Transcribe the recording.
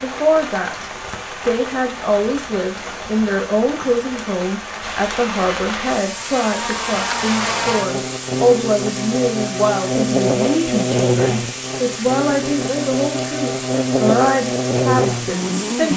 Before that, they had always lived in their own cozy home at the harbor head, but the crossing shore old was moving wild into the ancient children. The Twilight is the whole truth. Alright, Captain,